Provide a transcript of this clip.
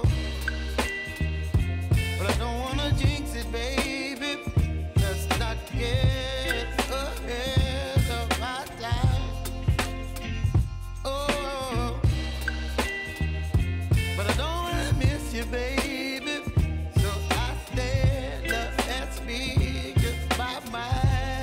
But I don't wanna jinx it, baby. Let's not get ahead of my time. Oh, but I don't wanna miss you, baby. So I stand up and speak just by my